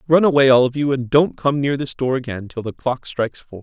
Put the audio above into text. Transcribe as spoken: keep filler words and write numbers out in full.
Run away, all of you, and don't come near this door again till the clock strikes four.